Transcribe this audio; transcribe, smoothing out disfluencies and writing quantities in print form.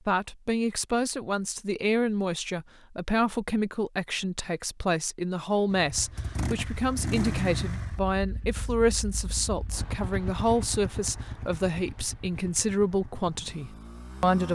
But, being exposed at once to the air and moisture, a powerful chemical action takes place in the whole mass, which becomes indicated by an efflorescence of salts covering the whole surface of the heaps in considerable quantity.